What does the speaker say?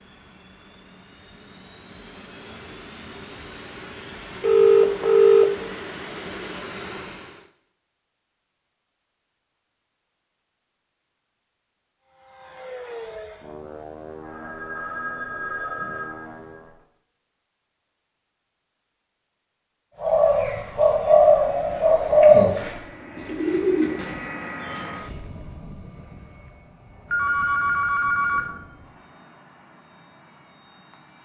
(no speech)